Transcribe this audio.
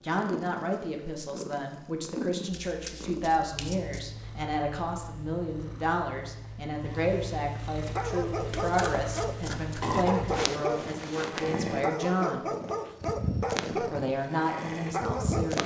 John did not write the epistles then, which the Christian church for 2,000 years, and at a cost of millions of dollars, and at the greater sacrifice of truth and progress, has been proclaimed to the world as the work of the inspired John. For they are not in themselves serious.